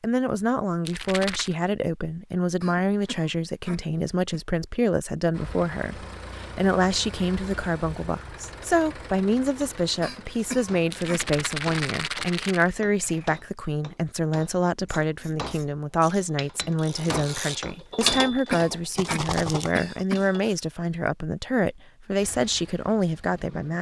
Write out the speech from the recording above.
And then it was not long before she had it open and was admiring the treasures it contained as much as Prince Peerless had done before her. And at last she came to the carbuncle box. So, by means of this bishop, peace was made for the space of 1 year, and King Arthur received back the queen, and Sir Lancelot departed from the kingdom with all his knights and went to his own country. This time her guards were seeking her everywhere, and they were amazed to find her up in the turret, for they said she could only have got there by magic.